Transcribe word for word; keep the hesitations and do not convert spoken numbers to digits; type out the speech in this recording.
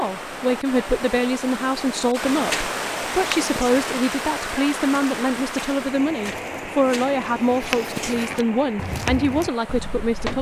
Wakem had put the Baileys in the house and sold them up, but she supposed he did that to please the man that lent Mister Tulliver the money, for a lawyer had more folks to please than one, and he wasn't likely to put Mister Tulliver